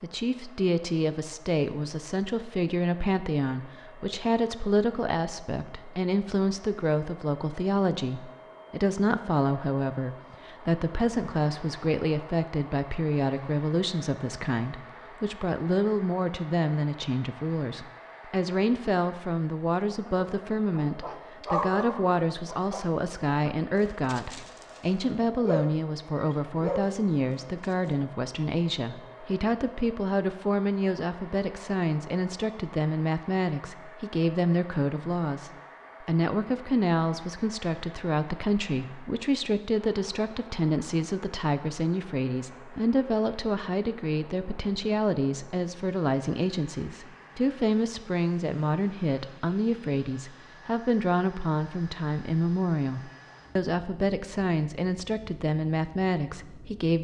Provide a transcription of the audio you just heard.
The chief deity of a state was a central figure in a pantheon, which had its political aspect and influenced the growth of local theology. It does not follow, however, that the peasant class was greatly affected by periodic revolutions of this kind, which brought little more to them than a change of rulers. As rain fell from the waters above the firmament, the god of waters was also a sky and earth god. Ancient Babylonia was for over 4,000 years the garden of Western Asia. He taught the people how to form and use alphabetic signs and instructed them in mathematics. He gave them their code of laws. A network of canals was constructed throughout the country, which restricted the destructive tendencies of the Tigris and Euphrates and developed to a high degree their potentialities as fertilizing agencies. 2 famous springs at modern Hit on the Euphrates have been drawn upon from time immemorial. Those alphabetic signs and instructed them in mathematics. He gave